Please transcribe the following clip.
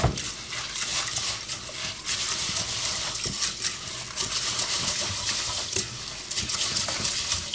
(no speech)